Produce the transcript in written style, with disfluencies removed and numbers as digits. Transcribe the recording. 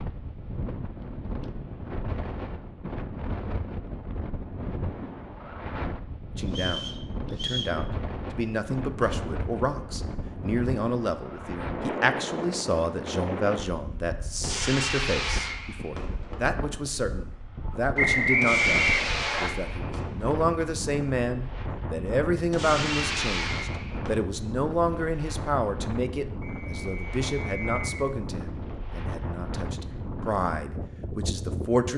Reaching down, it turned out to be nothing but brushwood or rocks, nearly on a level with the earth. He actually saw that Jean Valjean, that sinister face before him. That which was certain, that which he did not doubt, was that he was no longer the same man, that everything about him was changed, that it was no longer in his power to make it as though the bishop had not spoken to him and had not touched him. Pride, which is the fortress